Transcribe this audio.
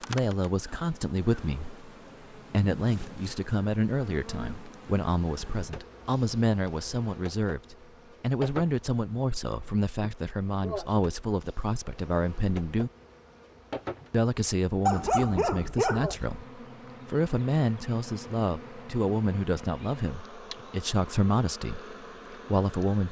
Layla was constantly with me, and at length used to come at an earlier time, when Alma was present. Alma's manner was somewhat reserved, and it was rendered somewhat more so from the fact that her mind was always full of the prospect of our impending doom. Delicacy of a woman's feelings makes this natural, for if a man tells his love to a woman who does not love him, it shocks her modesty, while if a woman